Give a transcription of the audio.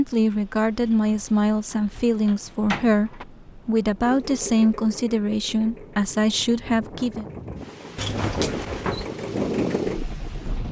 regarded my smiles and feelings for her with about the same consideration as I should have given.